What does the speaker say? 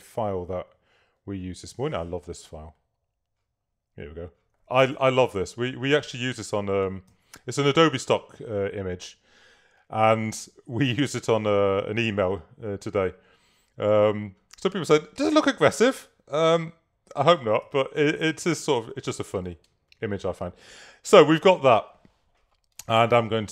file that we used this morning. I love this file. Here we go. I love this. We actually use this on it's an Adobe stock image, and we use it on an email today. Some people said, does it look aggressive? I hope not, but it's just a funny image I find. So we've got that, and I'm going